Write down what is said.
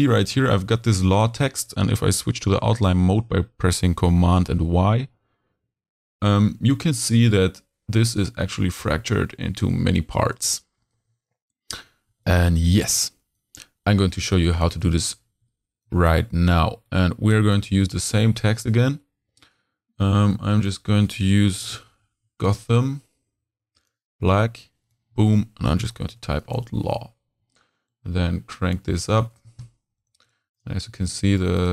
right here, I've got this law text, and if I switch to the outline mode by pressing Command and Y, you can see that this is actually fractured into many parts. And yes, I'm going to show you how to do this right now. And we're going to use the same text again. I'm just going to use Gotham black, boom, and I'm just going to type out law. Then crank this up. As you can see, the